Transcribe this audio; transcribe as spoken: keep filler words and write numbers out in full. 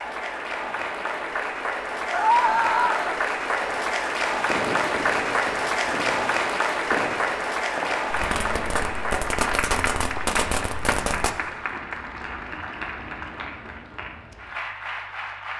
(no speech)